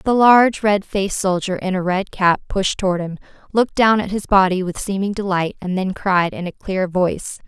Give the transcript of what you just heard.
The large, red-faced soldier in a red cap pushed toward him, looked down at his body with seeming delight, and then cried in a clear voice,